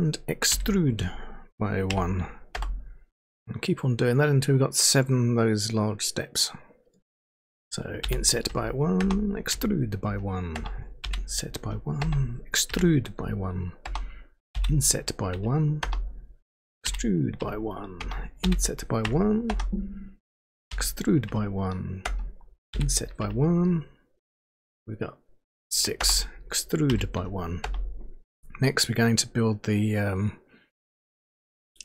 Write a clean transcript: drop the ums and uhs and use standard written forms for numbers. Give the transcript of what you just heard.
and extrude by 1. And keep on doing that until we've got 7 of those large steps. So inset by 1, extrude by 1, inset by 1, extrude by 1, inset by 1, extrude by 1, inset by 1, extrude by 1, inset by 1. We've got 6, extrude by 1. Next we're going to build the